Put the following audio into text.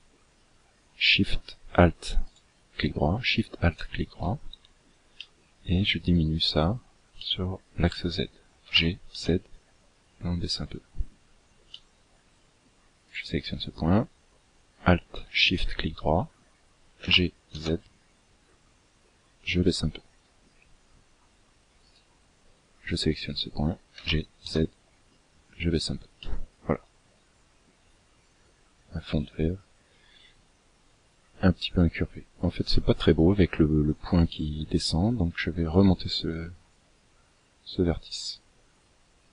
Shift Alt clic droit, Shift Alt clic droit, et je diminue ça sur l'axe Z. G, Z, et on baisse un peu. Je sélectionne ce point, Alt, Shift clic droit, G, Z, je baisse un peu. Je sélectionne ce point, G, Z, je baisse un peu. Voilà. Un fond de verre un petit peu incurvé. En fait, c'est pas très beau avec le point qui descend, donc je vais remonter ce vertice.